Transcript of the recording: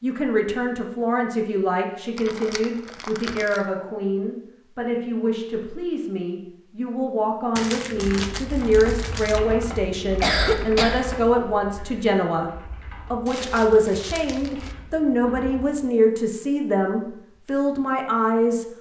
You can return to Florence if you like, she continued with the air of a queen, but if you wish to please me, you will walk on with me to the nearest railway station and let us go at once to Genoa, of which I was ashamed, though nobody was near to see them, filled my eyes